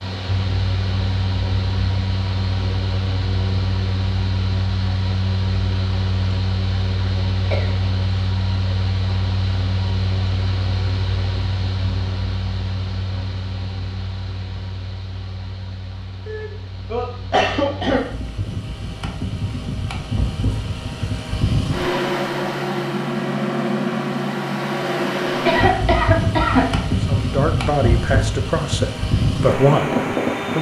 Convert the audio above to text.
Some dark body passed across it, but what?